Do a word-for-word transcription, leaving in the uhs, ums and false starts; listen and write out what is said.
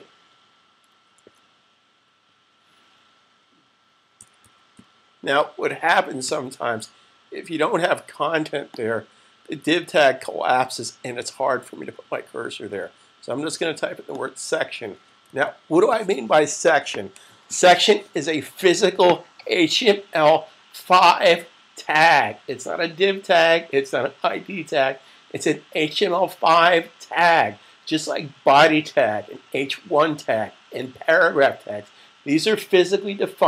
Now, what happens sometimes, if you don't have content there, the div tag collapses and it's hard for me to put my cursor there. So I'm just going to type in the word section. Now, what do I mean by section? Section is a physical H T M L five tag. It's not a div tag. It's not an I D tag. It's an H T M L five tag, just like body tag and H one tag and paragraph tags. These are physically defined.